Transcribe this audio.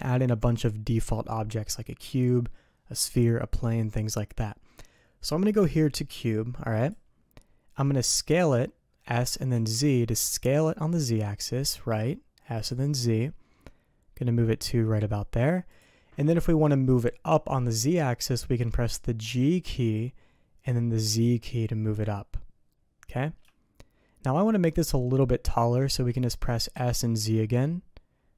add in a bunch of default objects like a cube, a sphere, a plane, things like that. So I'm going to go here to cube, all right? I'm going to scale it, S and then Z, to scale it on the Z axis, right? S and then Z. I'm going to move it to right about there. And then if we want to move it up on the Z axis, we can press the G key and then the Z key to move it up, okay? Now I want to make this a little bit taller, so we can just press S and Z again